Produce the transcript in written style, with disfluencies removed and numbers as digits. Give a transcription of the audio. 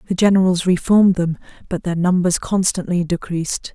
The generals reformed them, but their numbers constantly decreased.